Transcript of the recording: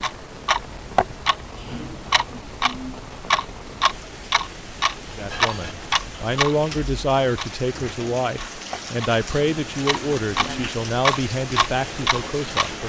That woman, I no longer desire to take her to wife, and I pray that you will order that she shall now be handed back to Hokosa for